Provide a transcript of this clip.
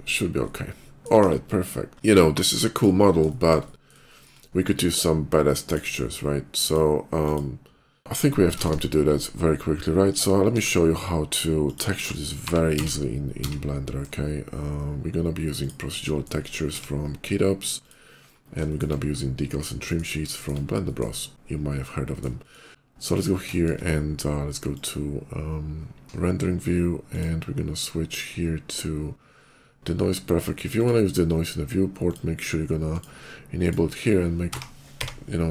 Should be okay. Alright, perfect. You know, this is a cool model, but we could do some badass textures, right? So, I think we have time to do that very quickly, right? So let me show you how to texture this very easily in Blender, okay? We're gonna be using procedural textures from KitOps, and we're gonna be using decals and trim sheets from Blender Bros. You might have heard of them. So let's go here and let's go to rendering view, and we're gonna switch here to the noise perfect. If you wanna use the noise in the viewport, make sure you're gonna enable it here and make, you know,